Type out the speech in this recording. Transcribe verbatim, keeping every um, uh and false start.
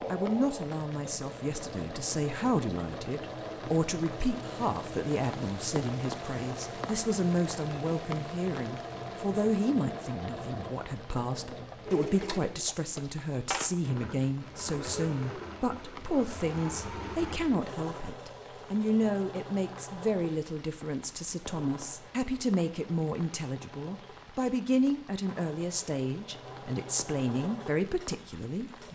I will not allow myself yesterday to say how delighted, or to repeat half that the Admiral said in his praise. This was a most unwelcome hearing, for though he might think nothing of what had passed, it would be quite distressing to her to see him again so soon. But, poor things, they cannot help it, and you know it makes very little difference to Sir Thomas, happy to make it more intelligible by beginning at an earlier stage, and explaining very particularly